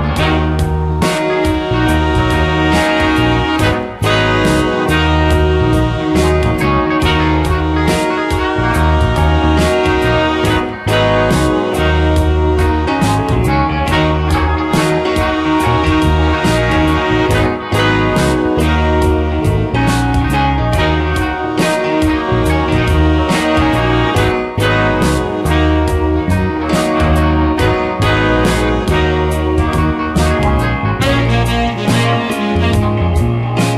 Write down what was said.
(no speech)